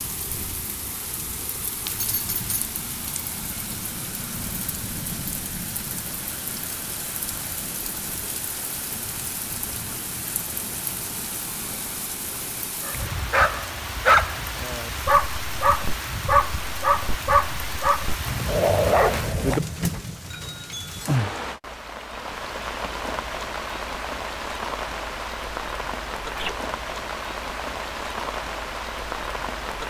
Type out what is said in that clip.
(no speech)